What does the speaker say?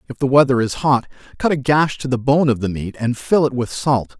If the weather is hot, cut a gash to the bone of the meat and fill it with salt.